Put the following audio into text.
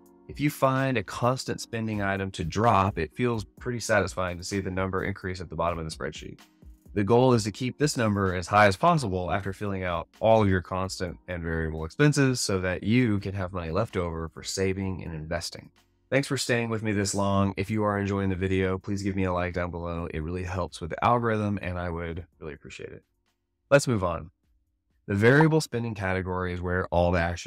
If you find a constant spending item to drop, it feels pretty satisfying to see the number increase at the bottom of the spreadsheet. The goal is to keep this number as high as possible after filling out all of your constant and variable expenses so that you can have money left over for saving and investing. Thanks for staying with me this long. If you are enjoying the video, please give me a like down below. It really helps with the algorithm and I would really appreciate it. Let's move on. The variable spending category is where all the action